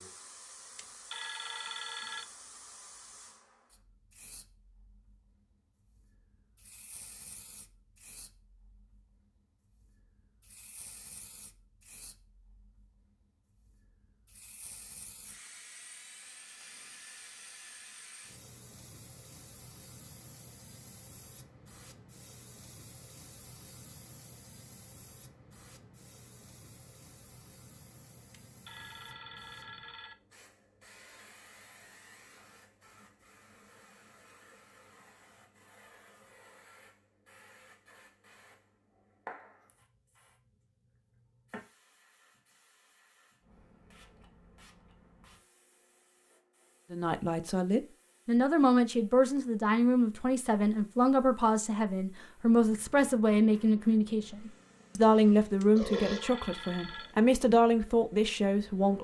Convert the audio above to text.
The night lights are lit. In another moment, she had burst into the dining room of 27 and flung up her paws to heaven, her most expressive way of making a communication. Mr. Darling left the room to get a chocolate for him, and Mr. Darling thought this shows warmth